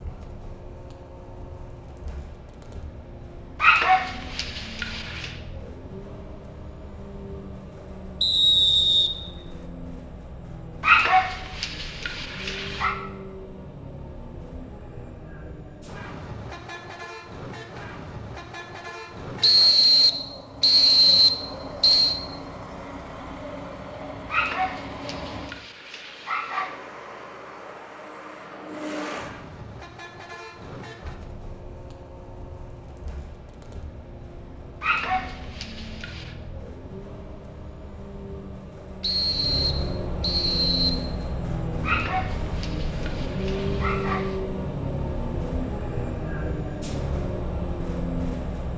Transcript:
(no speech)